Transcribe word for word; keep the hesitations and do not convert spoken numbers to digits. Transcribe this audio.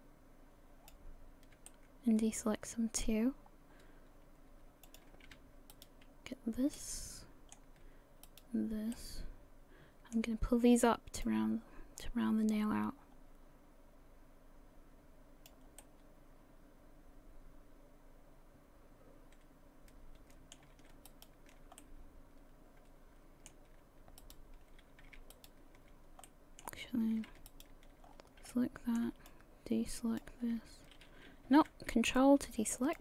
and deselect some too. Get this, this. I'm gonna pull these up to round to round the nail out. Actually, select that, deselect this. No, control to deselect.